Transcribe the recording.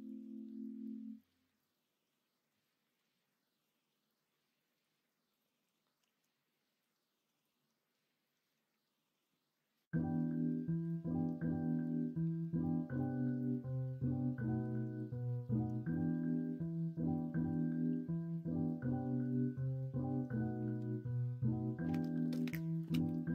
(no speech)